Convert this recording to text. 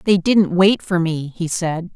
They didn't wait for me, he said.